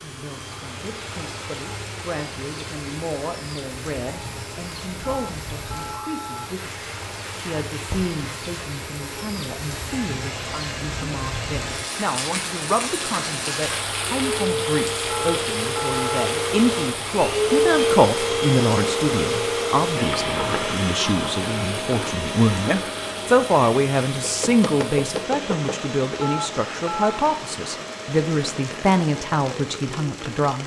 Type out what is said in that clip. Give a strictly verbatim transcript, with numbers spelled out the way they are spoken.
Principally, gradually becoming more and more red, and controlled herself to increasing distance. She had the scenes taken from the camera and the finger was finding from our head. Now I want you to rub the contents of that honeycomb grease open before you then into the cloth. Without cough in the large studio, obviously in the shoes of the unfortunate worm. So far we haven't a single basic fact on which to build any structural hypothesis. Vigorously fanning a towel which he'd hung up to dry.